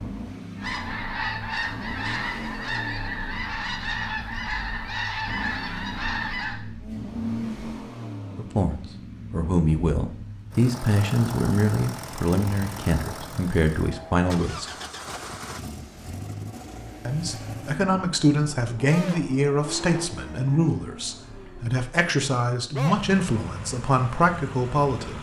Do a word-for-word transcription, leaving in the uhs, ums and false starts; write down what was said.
Florence, or whom you will. These passions were merely preliminary canters compared to his final list. Economic students have gained the ear of statesmen and rulers, and have exercised much influence upon practical politics.